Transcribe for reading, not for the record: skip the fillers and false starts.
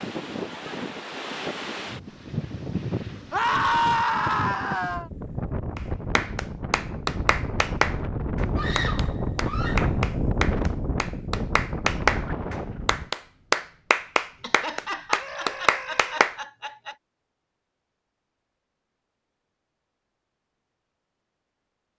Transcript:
(no speech)